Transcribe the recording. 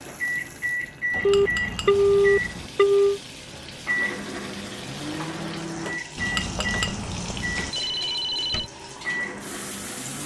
(no speech)